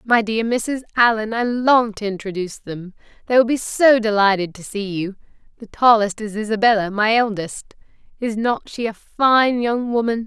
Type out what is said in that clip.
My dear Mrs. Allen, I long to introduce them. They will be so delighted to see you. The tallest is Isabella, my eldest. Is not she a fine young woman?